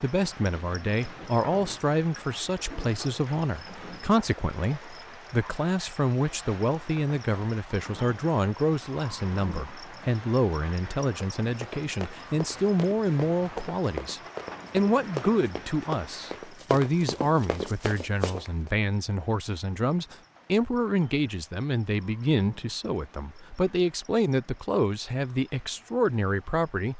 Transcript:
The best men of our day are all striving for such places of honor. Consequently, the class from which the wealthy and the government officials are drawn grows less in number, and lower in intelligence and education, and still more in moral qualities. And what good to us are these armies with their generals and bands and horses and drums? Emperor engages them and they begin to sew at them, but they explain that the clothes have the extraordinary property